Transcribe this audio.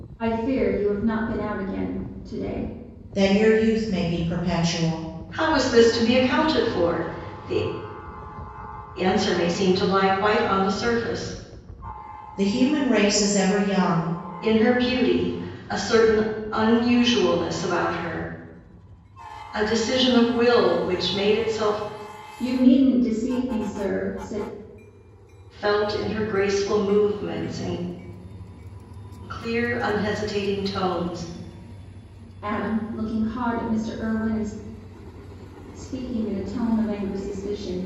I fear you have not been out again today. Then your youth may be perpetual. How is this to be accounted for? The answer may seem to lie quite on the surface. The human race is ever young. In her beauty, a certain unusualness about her. A decision of will which made itself... You needn't deceive me, sir, felt in her graceful movements and clear, unhesitating tones. Adam, looking hard at Mr. Irwin, is speaking in a tone of angry suspicion.